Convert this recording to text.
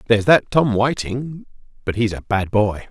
There's that Tom Whiting, but he's a bad boy.